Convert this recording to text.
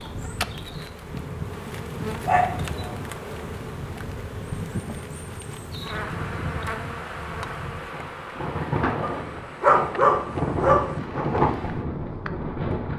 (no speech)